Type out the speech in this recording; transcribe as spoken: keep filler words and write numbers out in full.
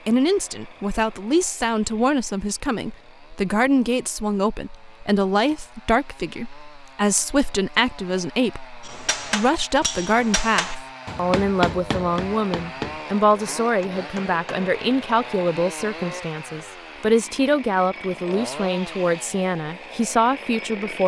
In an instant, without the least sound to warn us of his coming, the garden gate swung open, and a lithe, dark figure, as swift and active as an ape, rushed up the garden path. Fallen in love with the wrong woman, and Baldassare had come back under incalculable circumstances. But as Tito galloped with a loose rein towards Siena, he saw a future before